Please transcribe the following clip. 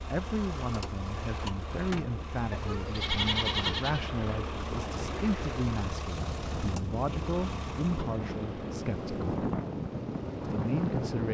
Every one of them has been very emphatically looking what the rational life is distinctively masculine, being logical, impartial, skeptical. The main consideration